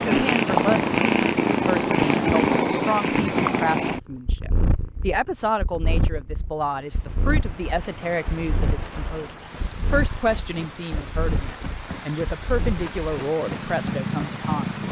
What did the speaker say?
Coming in for Buzzfeed, First boasts of strong pieces of craftsmanship. The episodical nature of this ballade is the fruit of the esoteric moods of its composer. The first questioning theme is heard in it, and with a perpendicular roar the presto comes upon it.